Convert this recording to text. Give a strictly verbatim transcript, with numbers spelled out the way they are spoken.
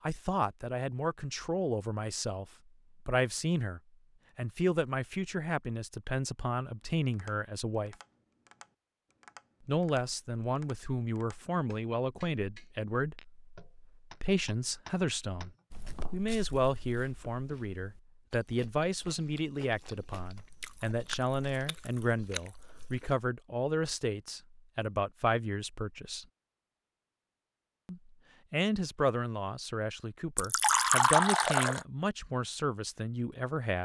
I thought that I had more control over myself, but I have seen her, and feel that my future happiness depends upon obtaining her as a wife. No less than one with whom you were formerly well acquainted, Edward. Patience Heatherstone. We may as well here inform the reader that the advice was immediately acted upon, and that Challoner and Grenville recovered all their estates at about five years' purchase. And his brother-in-law, Sir Ashley Cooper, have done the king much more service than you ever had.